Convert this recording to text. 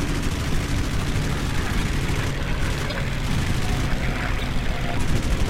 (no speech)